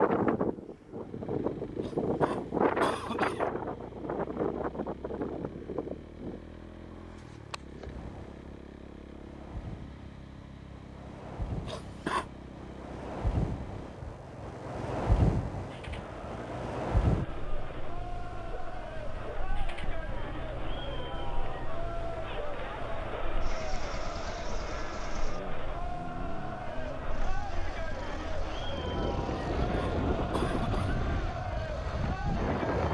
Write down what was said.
(no speech)